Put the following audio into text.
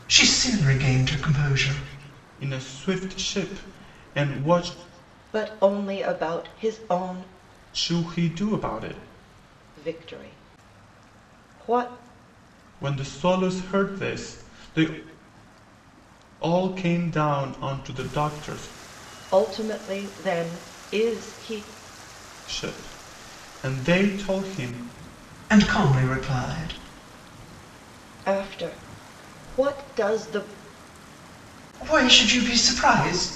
She soon regained her composure. In a swift ship, and what... But only about his own... Should he do about it? Victory. What? When the swallows heard this, they all came down onto the doctor's... Ultimately, then, is he... ship. And they told him... And calmly replied... After... What does the... Why should you be surprised?